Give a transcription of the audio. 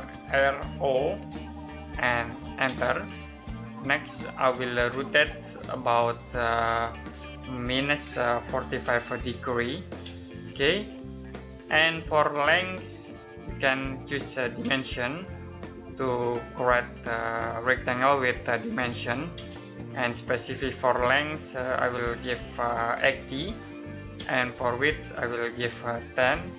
RO and enter. Next I will rotate about minus 45 degree. Okay, and for length you can choose a dimension to create a rectangle with a dimension, and specific for length I will give 80, and for width I will give 10,